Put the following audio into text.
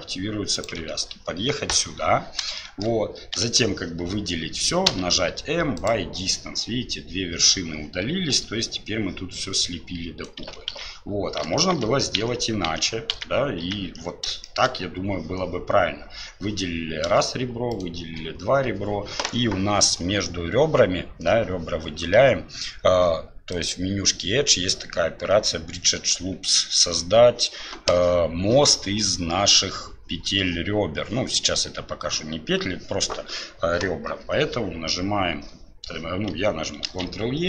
активируются привязки. Подъехать сюда. Вот. Затем как бы выделить все, нажать M, by distance. Видите, две вершины удалились, то есть теперь мы тут все слепили до кубы. Вот. А можно было сделать иначе, да, и вот так, я думаю, было бы правильно. Выделили раз ребро, выделили два ребро, и у нас между ребрами, да, ребра выделяем. То есть в менюшке Edge есть такая операция Bridge Edge Loops. Создать мост из наших петель ребер. Ну, сейчас это пока что не петли, просто ребра. Поэтому нажимаем, ну, я нажму Ctrl-E.